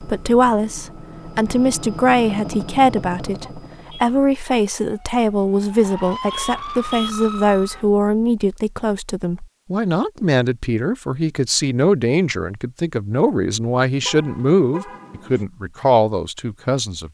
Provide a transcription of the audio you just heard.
But to Alice, and to Mr. Gray had he cared about it, every face at the table was visible except the faces of those who were immediately close to them. "Why not?" demanded Peter, for he could see no danger and could think of no reason why he shouldn't move. He couldn't recall those two cousins of